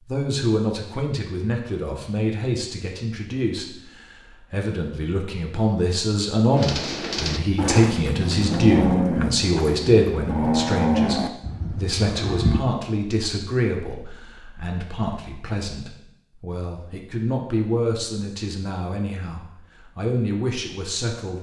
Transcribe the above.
Those who were not acquainted with Nekhludoff made haste to get introduced, evidently looking upon this as an honour, and he taking it as his due, as he always did when among strangers. This letter was partly disagreeable and partly pleasant. Well, it could not be worse than it is now, anyhow. I only wish it were settled